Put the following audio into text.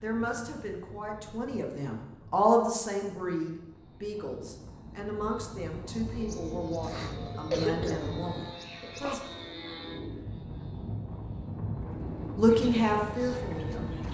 There must have been quite 20 of them, all of the same breed, beagles, and amongst them 2 people were walking, a man and a woman. Looking half fearfully